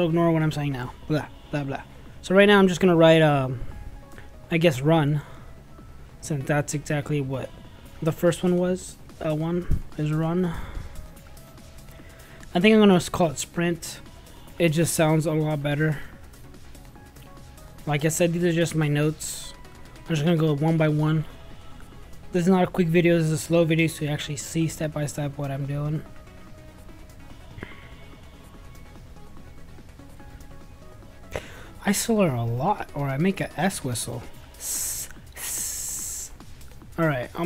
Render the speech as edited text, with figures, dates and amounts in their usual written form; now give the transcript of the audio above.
Ignore what I'm saying now. Blah, blah, blah. So right now I'm just going to write, I guess, run. Since that's exactly what the first one was. L1 is run. I think I'm going to call it sprint. It just sounds a lot better. Like I said, these are just my notes. I'm just going to go one by one. This is not a quick video, this is a slow video, so you actually see step by step what I'm doing. I slur a lot, or I make an S whistle. Alright.